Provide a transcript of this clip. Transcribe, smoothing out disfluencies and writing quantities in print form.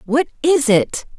What is it?